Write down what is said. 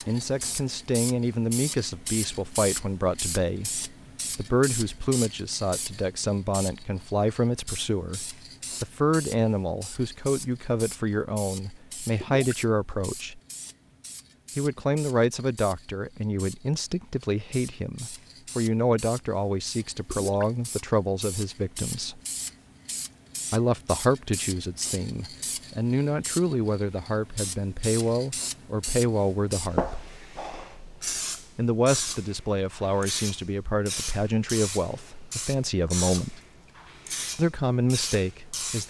Insects can sting, and even the meekest of beasts will fight when brought to bay. The bird whose plumage is sought to deck some bonnet can fly from its pursuer. The furred animal, whose coat you covet for your own, may hide at your approach. He would claim the rights of a doctor, and you would instinctively hate him, for you know a doctor always seeks to prolong the troubles of his victims. I left the harp to choose its theme, and knew not truly whether the harp had been Peiwoh, or Peiwoh were the harp. In the West, the display of flowers seems to be a part of the pageantry of wealth, the fancy of a moment. Another common mistake is